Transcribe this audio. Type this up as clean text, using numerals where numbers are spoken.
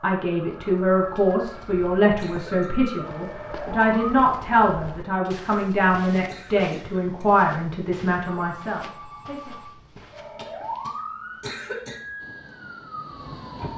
I gave it to her, of course, for your letter was so pitiable, but I did not tell her that I was coming down the next day to inquire into this matter myself.